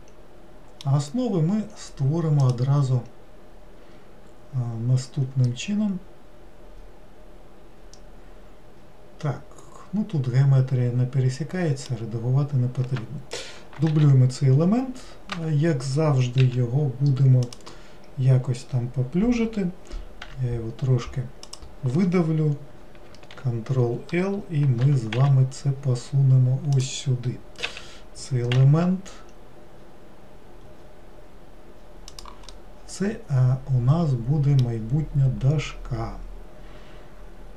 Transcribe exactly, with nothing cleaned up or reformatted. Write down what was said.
Основи ми створимо одразу наступним чином. Так, ну тут геометрія не пересікається, редагувати не потрібно. Дублюємо цей елемент, як завжди його будемо якось там поплюжити. Я його трошки видавлю, контрол ел, і ми з вами це посунемо ось сюди. Цей елемент. Це а, у нас буде майбутня дошка.